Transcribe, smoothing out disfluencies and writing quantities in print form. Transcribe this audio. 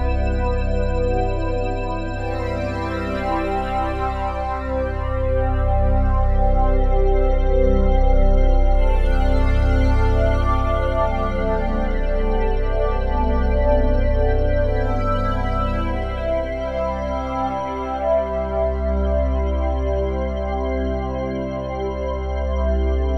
(no speech)